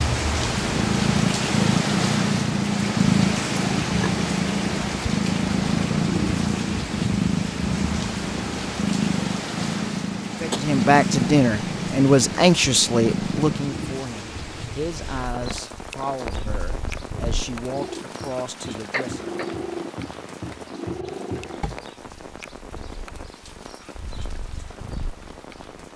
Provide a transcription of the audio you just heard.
Taking him back to dinner and was anxiously looking for him. His eyes followed her as she walked across to the dressing room.